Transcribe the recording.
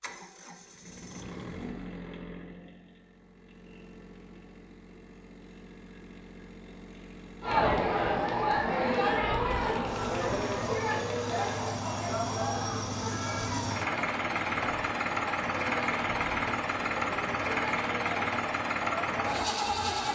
(no speech)